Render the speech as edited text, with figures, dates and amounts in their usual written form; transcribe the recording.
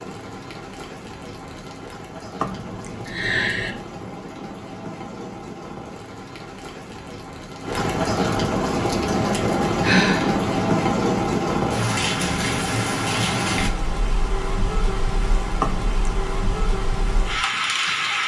(no speech)